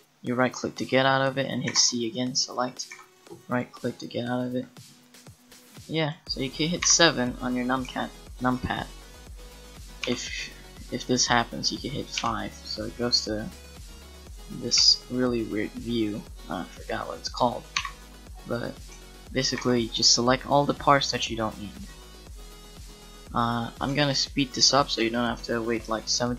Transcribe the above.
You right click to get out of it and hit C again, select, right click to get out of it. Yeah, so you can hit 7 on your numpad. If this happens, you can hit 5, so it goes to this really weird view. I forgot what it's called, but basically just select all the parts that you don't need. I'm gonna speed this up so you don't have to wait like 17